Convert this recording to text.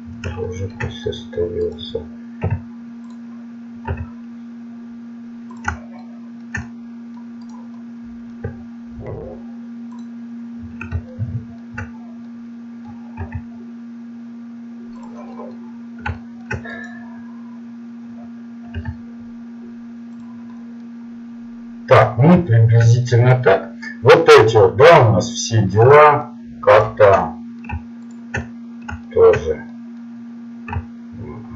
Уже пусть остается. Так, ну приблизительно так. Вот эти вот, да, у нас все дела как-то тоже